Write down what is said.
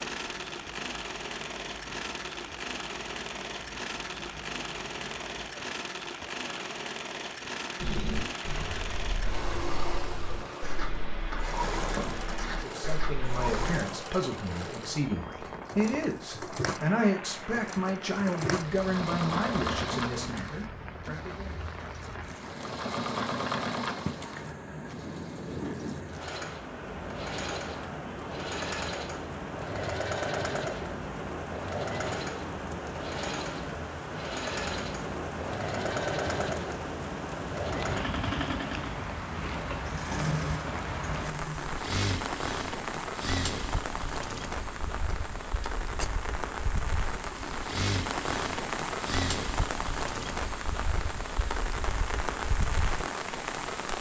Something in my appearance puzzled him exceedingly. It is, and I expect my child to be governed by my wishes in this matter, rather than...